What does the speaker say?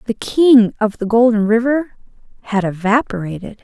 The king of the Golden River had evaporated.